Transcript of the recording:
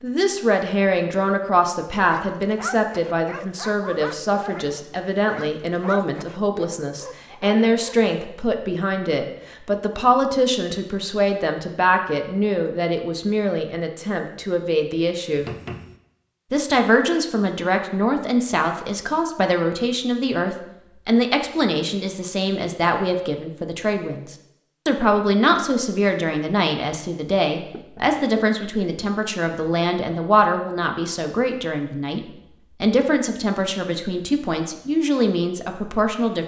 This red herring drawn across the path had been accepted by the conservative suffragists evidently in a moment of hopelessness, and their strength put behind it, but the politician to persuade them to back it knew that it was merely an attempt to evade the issue. This divergence from a direct north and south is caused by the rotation of the Earth, and the explanation is the same as that we have given for the trade winds. These are probably not so severe during the night as through the day, as the difference between the temperature of the land and the water will not be so great during the night, and difference of temperature between 2 points usually means a proportional difference